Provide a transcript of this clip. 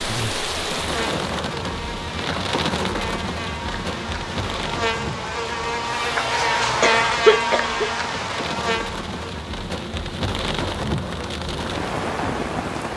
(no speech)